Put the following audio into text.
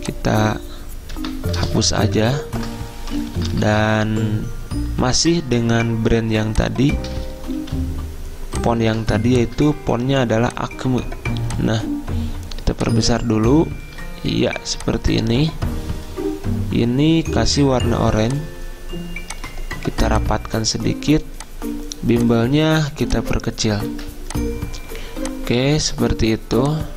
kita hapus aja. Dan masih dengan brand yang tadi, font yang tadi, yaitu fontnya adalah Acme. Nah, kita perbesar dulu. Iya, seperti ini. Ini kasih warna oranye, kita rapatkan sedikit. Bimbelnya kita perkecil. Oke, seperti itu.